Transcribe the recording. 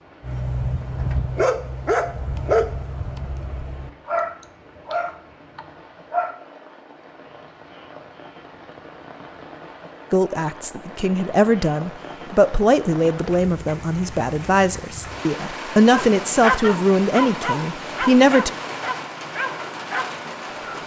Gold acts that the king had ever done, but politely laid the blame of them on his bad advisors. Enough in itself to have ruined any king. He never